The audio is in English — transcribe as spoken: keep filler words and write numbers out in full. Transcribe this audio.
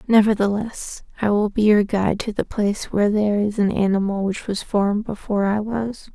Nevertheless, I will be your guide to the place where there is an animal which was formed before I was.